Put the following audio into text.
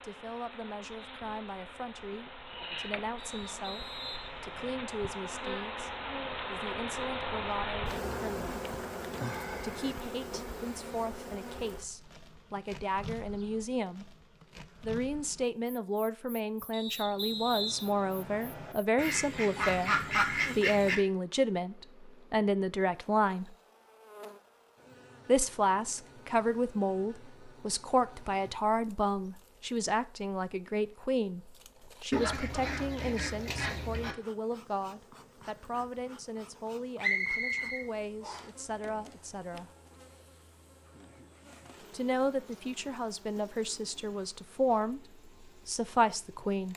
to fill up the measure of crime by effrontery, to denounce himself, to cling to his misdeeds, is the insolent bravado of the criminal. To keep hate henceforth in a case, like a dagger in a museum. The reinstatement of Lord Fermain Clancharlie was, moreover, a very simple affair, the heir being legitimate, and in the direct line. This flask, covered with mold, was corked by a tarred bung. She was acting like a great queen. She was protecting innocence according to the will of God, that providence in its holy and impenetrable ways, etc., etc. To know that the future husband of her sister was deformed, sufficed the queen.